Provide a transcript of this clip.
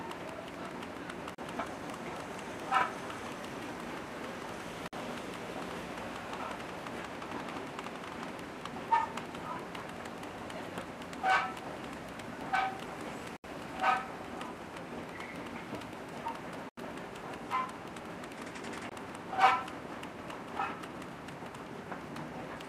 (no speech)